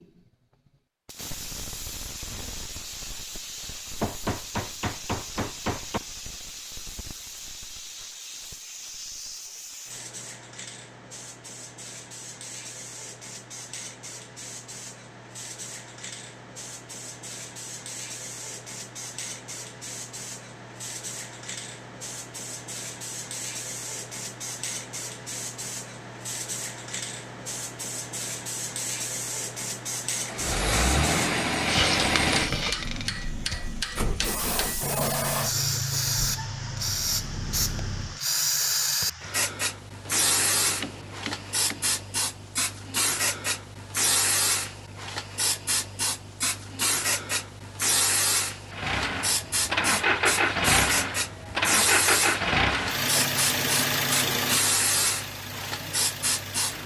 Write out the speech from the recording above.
(no speech)